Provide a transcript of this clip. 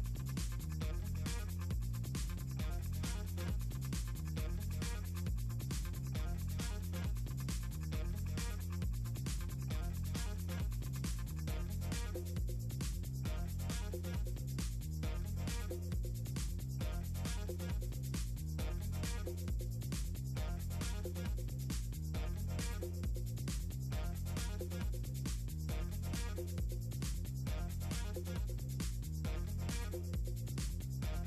(no speech)